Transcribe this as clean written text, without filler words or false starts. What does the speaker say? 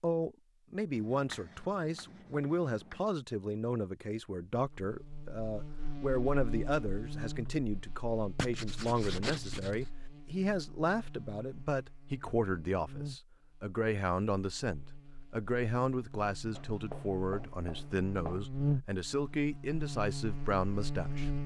Oh, maybe once or twice, when Will has positively known of a case where where one of the others has continued to call on patients longer than necessary. He has laughed about it, but... He quartered the office, a greyhound on the scent, a greyhound with glasses tilted forward on his thin nose, and a silky, indecisive brown mustache.